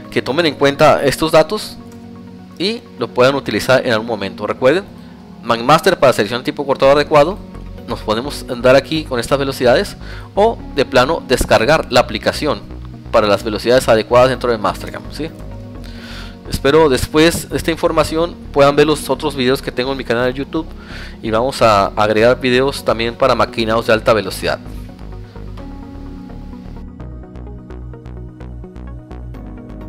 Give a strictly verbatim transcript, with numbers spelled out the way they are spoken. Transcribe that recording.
que tomen en cuenta estos datos y lo puedan utilizar en algún momento. Recuerden, McMaster para seleccionar tipo cortador adecuado, nos podemos dar aquí con estas velocidades, o de plano descargar la aplicación para las velocidades adecuadas dentro de Mastercam, ¿sí? Espero después de esta información puedan ver los otros videos que tengo en mi canal de YouTube, y vamos a agregar videos también para maquinados de alta velocidad.